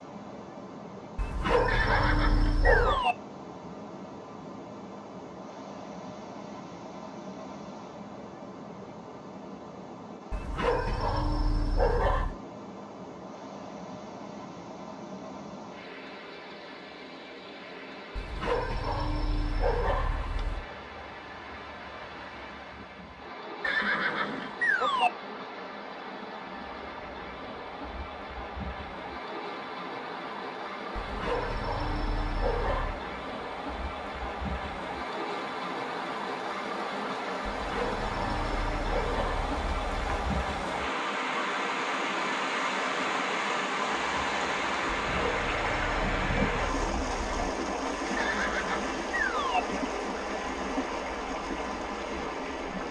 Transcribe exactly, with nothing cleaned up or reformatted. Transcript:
(no speech)